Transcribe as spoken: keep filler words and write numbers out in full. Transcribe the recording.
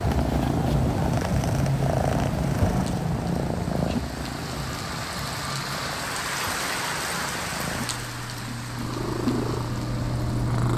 (no speech)